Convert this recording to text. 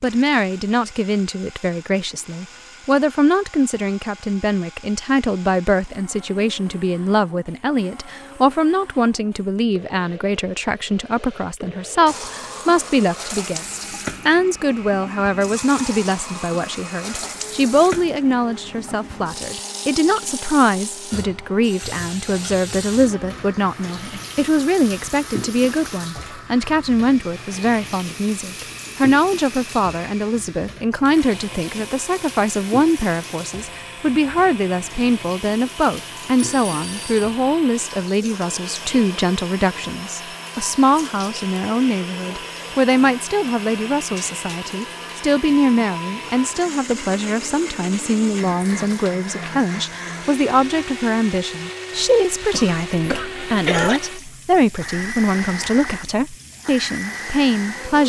But Mary did not give in to it very graciously, whether from not considering Captain Benwick entitled by birth and situation to be in love with an Elliot, or from not wanting to believe Anne a greater attraction to Uppercross than herself, must be left to be guessed. Anne's goodwill, however, was not to be lessened by what she heard. She boldly acknowledged herself flattered. It did not surprise, but it grieved Anne to observe that Elizabeth would not know him. It was really expected to be a good one, and Captain Wentworth was very fond of music. Her knowledge of her father and Elizabeth inclined her to think that the sacrifice of one pair of horses would be hardly less painful than of both, and so on through the whole list of Lady Russell's 2 gentle reductions. A small house in their own neighbourhood, where they might still have Lady Russell's society, still be near Mary, and still have the pleasure of sometimes seeing the lawns and groves of Kellynch, was the object of her ambition. She is pretty, I think, Aunt Margaret. Very pretty when one comes to look at her. Patient, pain, pleasure,